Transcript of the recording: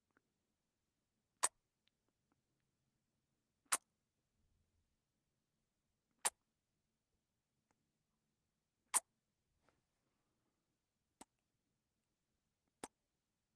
(no speech)